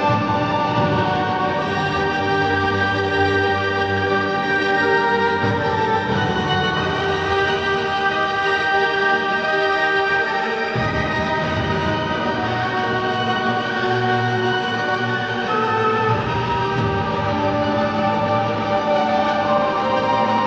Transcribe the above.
(no speech)